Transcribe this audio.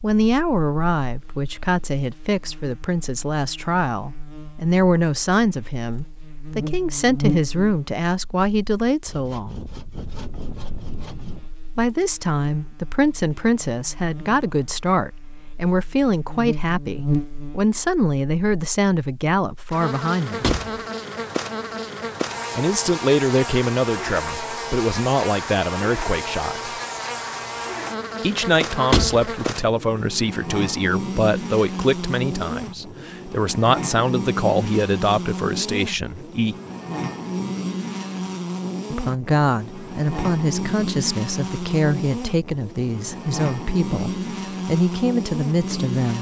When the hour arrived which Kostiei had fixed for the prince's last trial, and there were no signs of him, the king sent to his room to ask why he delayed so long. By this time the prince and princess had got a good start, and were feeling quite happy, when suddenly they heard the sound of a gallop far behind them. An instant later there came another tremor, but it was not like that of an earthquake shock. Each night Tom slept with the telephone receiver to his ear, but though it clicked many times, there was not sound of the call he had adopted for his station. Upon God, and upon his consciousness of the care he had taken of these, his own people, and he came into the midst of them,